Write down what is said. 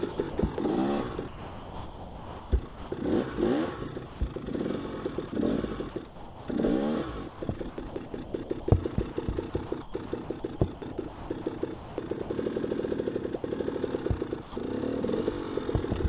(no speech)